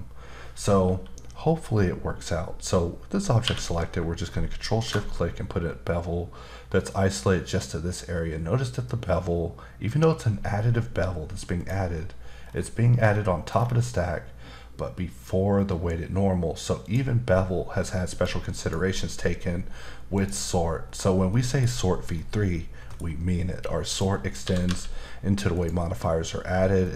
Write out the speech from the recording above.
So hopefully it works out. So with this object selected, we're just going to Control-Shift-Click and put a bevel that's isolated just to this area. Notice that the bevel, even though it's an additive bevel that's being added, it's being added on top of the stack, but before the weighted normal. So even bevel has had special considerations taken with sort. So when we say sort v3, we mean it. Our sort extends into the way modifiers are added.